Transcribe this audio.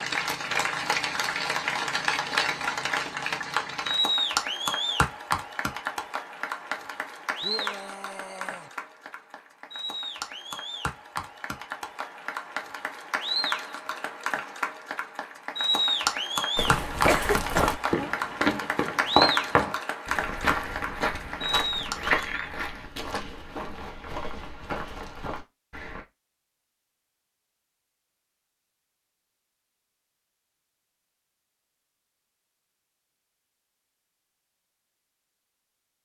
(no speech)